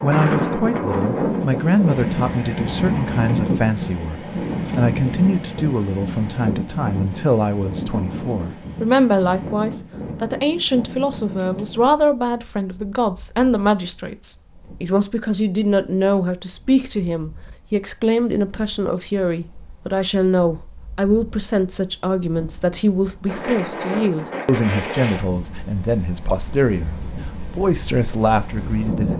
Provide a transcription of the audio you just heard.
When I was quite little, my grandmother taught me to do certain kinds of fancy work, and I continued to do a little from time to time until I was 24. Remember, likewise, that the ancient philosopher was rather a bad friend of the gods and the magistrates. It was because you did not know how to speak to him, he exclaimed in a passion of fury. But I shall know. I will present such arguments that he will be forced to yield. Posing his genitals and then his posterior. Boisterous laughter greeted this